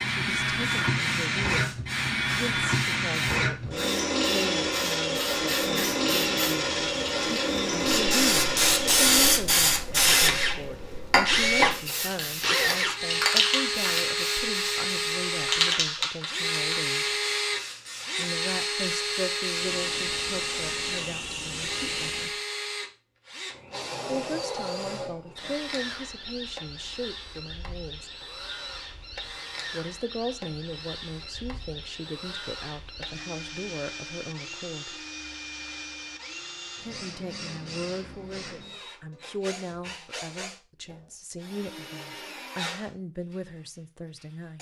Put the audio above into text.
For the first time, I thought with great anticipation shoot through my veins. What is the girl's name, and what makes you think she didn't get out of the house door of her own accord? Can't you take my word for it that I'm cured now forever? The chance to see Nina again. I hadn't been with her since Thursday night.